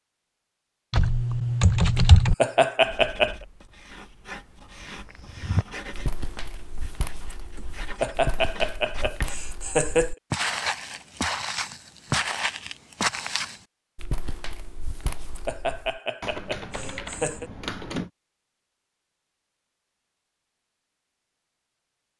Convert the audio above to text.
(no speech)